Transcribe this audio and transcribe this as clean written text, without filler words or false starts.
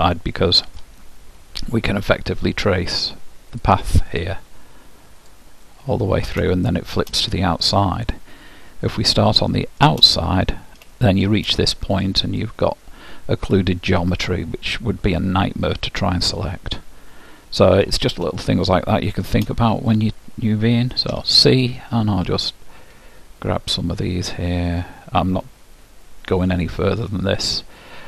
side, because we can effectively trace the path here all the way through, and then it flips to the outside. If we start on the outside, then you reach this point and you've got occluded geometry, which would be a nightmare to try and select. So it's just little things like that you can think about when you UV in. So C, and I'll just grab some of these here. I'm not going any further than this.